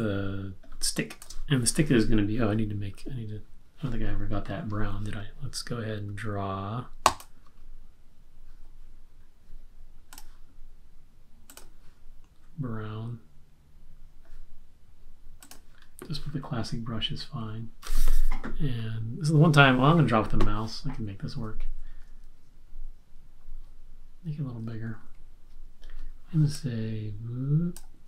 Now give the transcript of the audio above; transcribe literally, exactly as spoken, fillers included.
the stick. And the stick is going to be, oh, I need to make, I need to, I don't think I ever got that brown, did I? Let's go ahead and draw. Brown. Just with the classic brush is fine. And this is the one time, well, I'm going to draw with the mouse. I can make this work. Make it a little bigger. I'm going to say, whoop,